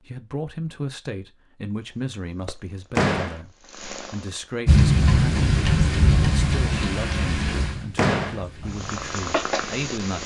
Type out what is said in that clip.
He had brought him to a state in which misery must be his bedfellow, and disgrace his companion, and still she loved him, and to that love he would be true. How are you doing that?